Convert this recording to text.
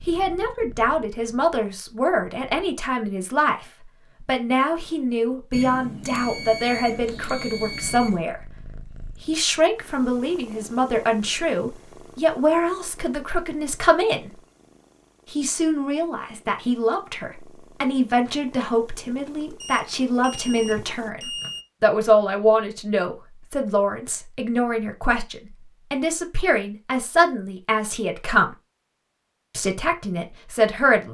He had never doubted his mother's word at any time in his life, but now he knew beyond doubt that there had been crooked work somewhere. He shrank from believing his mother untrue, yet where else could the crookedness come in? He soon realized that he loved her, and he ventured to hope timidly that she loved him in return. "That was all I wanted to know," said Lawrence, ignoring her question, and disappearing as suddenly as he had come. Detecting it, said hurriedly,